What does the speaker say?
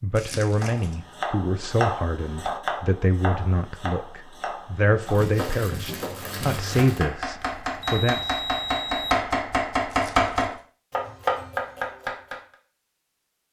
But there were many who were so hardened that they would not look. Therefore they perished. But say this, for that